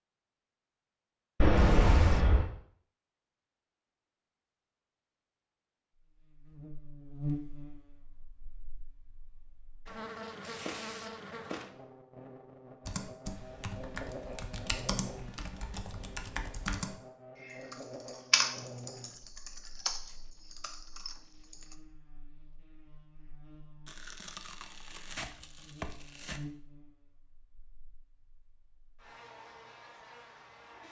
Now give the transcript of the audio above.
(no speech)